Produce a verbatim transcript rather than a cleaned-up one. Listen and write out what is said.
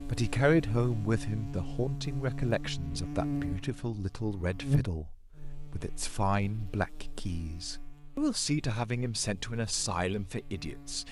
but he carried home with him the haunting recollections of that beautiful little red fiddle, with its fine black keys. I will see to having him sent to an asylum for idiots,